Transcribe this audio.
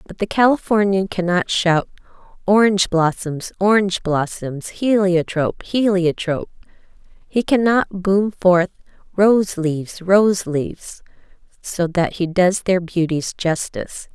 But the Californian cannot shout, "Orange blossoms, heliotrope, heliotrope." He cannot boom forth, "Rose leaves, so that he does their beauties justice.